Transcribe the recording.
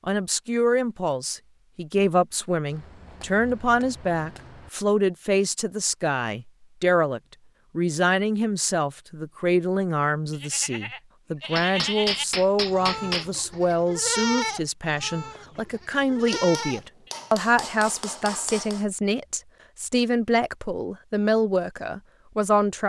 An obscure impulse, he gave up swimming, turned upon his back, floated face to the sky, derelict, resigning himself to the cradling arms of the sea. The gradual, slow rocking of the swells soothed his passion like a kindly opiate. While Harthouse was thus setting his net, Stephen Blackpool, the mill worker, was on trial.